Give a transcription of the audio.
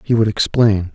He would explain.